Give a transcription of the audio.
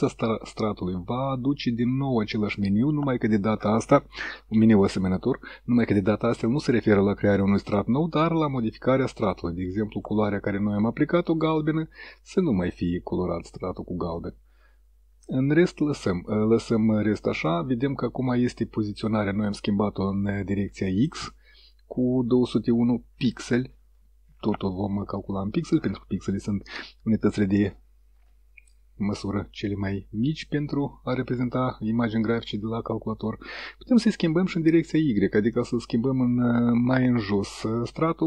stratului va aduce din nou același meniu, numai că de data asta, un meniu asemănător, numai că de data asta nu se referă la crearea unui strat nou, dar la modificarea stratului. De exemplu, culoarea care noi am aplicat-o, galbenă, să nu mai fie colorat stratul cu galben. În rest lăsăm rest așa, vedem că acum este poziționarea, noi am schimbat-o în direcția X cu 201 pixeli, totul vom calcula în pixeli, pentru că pixelii sunt unitățile de măsură cele mai mici pentru a reprezenta imagini grafice de la calculator. Putem să-i schimbăm și în direcția Y, adică să schimbăm mai în jos stratul